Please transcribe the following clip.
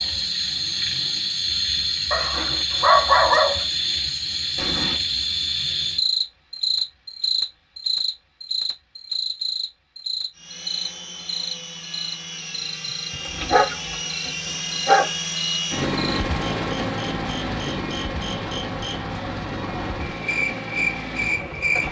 (no speech)